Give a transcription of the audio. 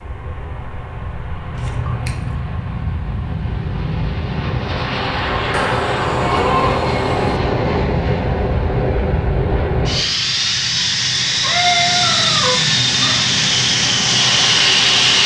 (no speech)